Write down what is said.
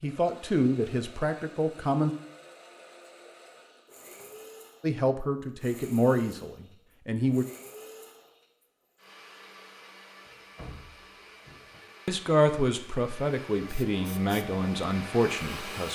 He thought, too, that his practical common help her to take it more easily, and he would... Miss Garth was prophetically pitying Magdalene's unfortunate husband.